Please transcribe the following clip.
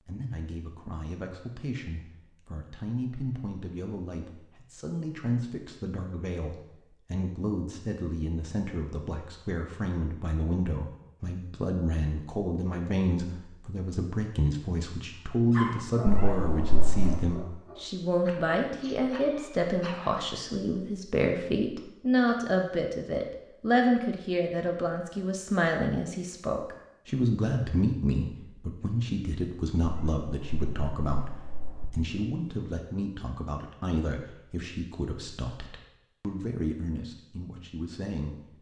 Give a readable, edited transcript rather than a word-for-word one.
and then I gave a cry of exultation, for a tiny pinpoint of yellow light had suddenly transfixed the dark veil, and glowed steadily in the center of the black square framed by the window. My blood ran cold in my veins, for there was a break in his voice which told of the sudden horror which had seized him. "She won't bite?" he added, stepping cautiously with his bare feet. "Not a bit of it." Levin could hear that Oblonsky was smiling as he spoke. She was glad to meet me, but when she did it was not love that she would talk about, and she wouldn't have let me talk about it either if she could have stopped it. We were very earnest in what she was saying,